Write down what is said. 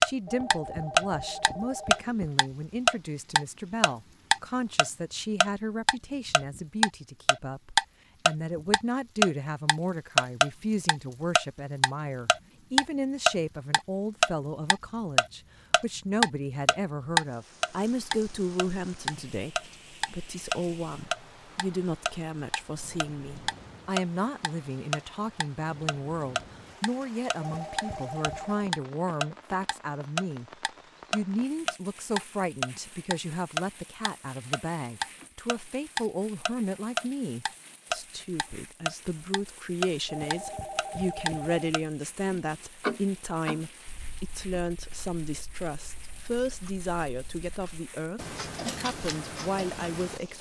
She dimpled and blushed most becomingly when introduced to Mr. Bell, conscious that she had her reputation as a beauty to keep up, and that it would not do to have a Mordecai refusing to worship and admire, even in the shape of an old fellow of a college, which nobody had ever heard of. I must go to Roehampton today, but 'tis all one. You do not care much for seeing me. I am not living in a talking, babbling world, nor yet among people who are trying to worm facts out of me. You needn't look so frightened because you have let the cat out of the bag to a faithful old hermit like me. Stupid as the brute creation is, you can readily understand that, in time, it learned some distrust. First desire to get off the earth happened while I was